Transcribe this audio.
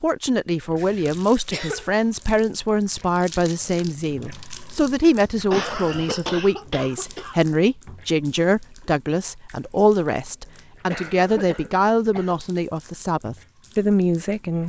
Fortunately for William, most of his friends' parents were inspired by the same zeal, so that he met his old cronies of the weekdays, Henry, Ginger, Douglas and all the rest, and together they beguiled the monotony of the Sabbath. To the music and